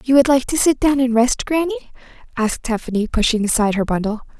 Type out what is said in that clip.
"You would like to sit down and rest, Granny?" asked Tephany, pushing aside her bundle.